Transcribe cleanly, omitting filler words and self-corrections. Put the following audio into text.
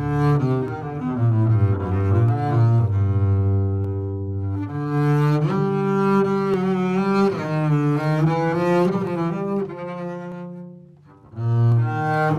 (no speech)